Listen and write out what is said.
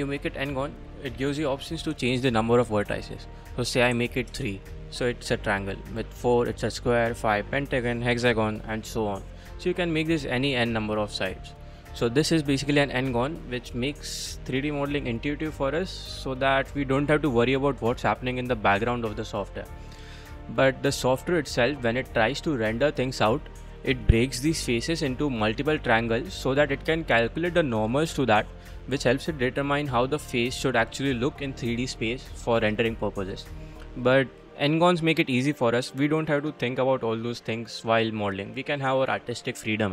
You make it n-gon, it gives you options to change the number of vertices. So say I make it 3, so it's a triangle. With 4 it's a square, 5 pentagon, hexagon, and so on. So you can make this any n number of sides. So this is basically an n-gon, which makes 3D modeling intuitive for us so that we don't have to worry about what's happening in the background of the software. But the software itself, when it tries to render things out, it breaks these faces into multiple triangles so that it can calculate the normals to that, which helps it determine how the face should actually look in 3D space for rendering purposes. But n-gons make it easy for us. We don't have to think about all those things while modeling. We can have our artistic freedom.